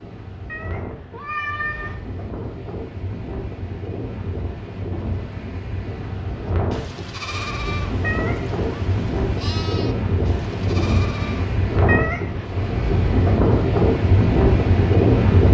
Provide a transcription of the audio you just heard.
(no speech)